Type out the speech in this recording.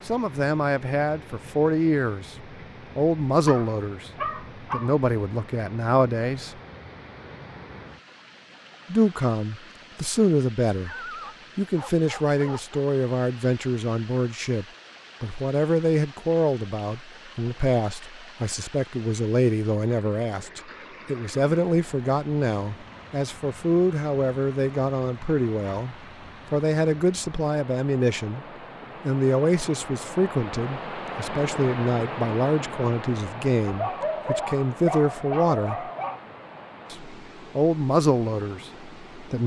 Some of them I have had for 40 years. Old muzzle loaders that nobody would look at nowadays. Do come. The sooner the better. You can finish writing the story of our adventures on board ship. But whatever they had quarreled about in the past, I suspect it was a lady, though I never asked. It was evidently forgotten now. As for food, however, they got on pretty well, for they had a good supply of ammunition, and the oasis was frequented, especially at night, by large quantities of game, which came thither for water. Old muzzle loaders